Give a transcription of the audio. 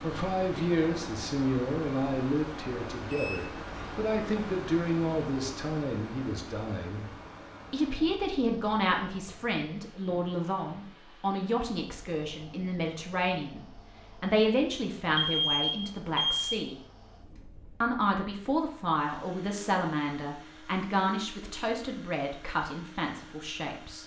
For 5 years the Signor and I lived here together, but I think that during all this time he was dying. It appeared that he had gone out with his friend, Lord Lavant, on a yachting excursion in the Mediterranean, and they eventually found their way into the Black Sea. Either before the fire or with a salamander, and garnished with toasted bread cut in fanciful shapes.